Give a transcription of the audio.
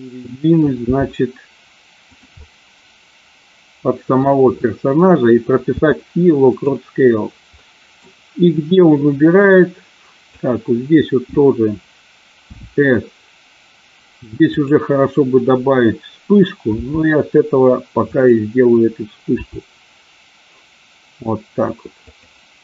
Сдвинуть, значит, от самого персонажа и прописать key lockrod scale. И где он убирает, так, вот здесь вот тоже S. Здесь уже хорошо бы добавить вспышку, но я с этого пока и сделаю эту вспышку. Вот так вот.